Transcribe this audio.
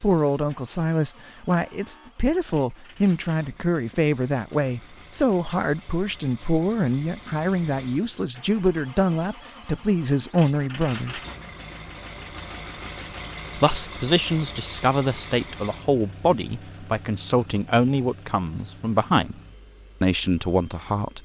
Poor old Uncle Silas. Why, it's pitiful, him trying to curry favor that way. So hard pushed and poor, and yet hiring that useless Jubiter Dunlap to please his ornery brother. Thus, physicians discover the state of the whole body by consulting only what comes from behind. Nation to want a heart,